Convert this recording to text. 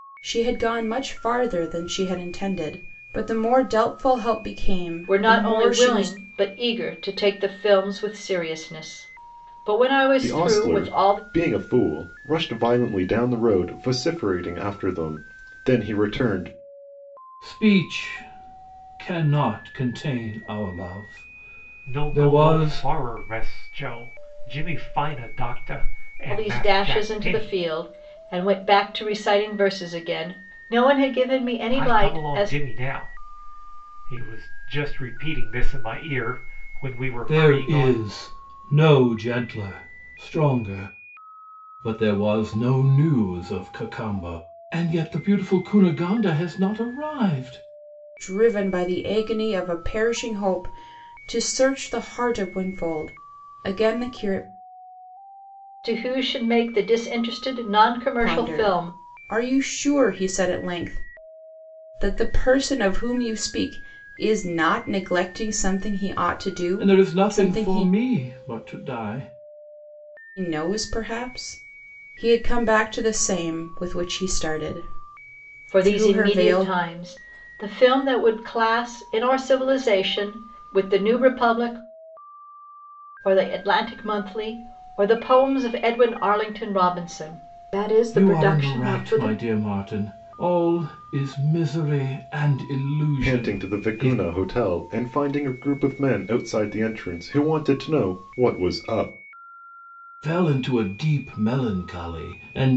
She had gone much farther than she had intended, but the more doubtful help became, were not only willing but eager to take the films with seriousness. But when I was through with all, being a fool, rushed violently down the road, vociferating after them. Then he returned. Speech cannot contain our love. No, there was horror, Miss Joe. Jimmy find a doctor. All these dashes into the field, and went back to reciting verses again. No one had given me any light. As Jimmy now. He was just repeating this in my ear when we were praying on. There is no gentler, stronger. But there was no news of Cacambo, and yet the beautiful Cunegonde has not arrived. Driven by the agony of a perishing hope to search the heart of Wingfold, again the curate. To who should make the disinterested, non-commercial film? Are you sure, he said at length, that the person of whom you speak is not neglecting something he ought to do? And there is nothing for me but to die. He knows, perhaps? He had come back to the same with which he started. For these immediate times, the film that would class in our civilization with the New Republic, or the Atlantic Monthly, or the poems of Edwin Arlington Robinson. That is the production. You are in the right, my dear Martin. All is misery and illusion. Panting to the Vicuna Hotel and finding a group of men outside the entrance who wanted to know what was up. Fell into a deep melancholy and